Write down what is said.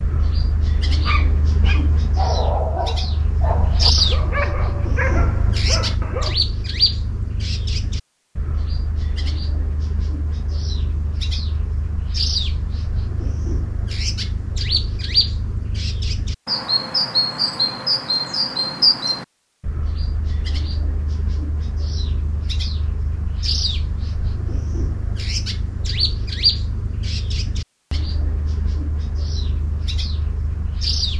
(no speech)